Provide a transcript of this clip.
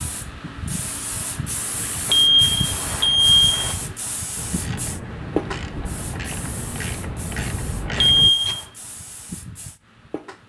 (no speech)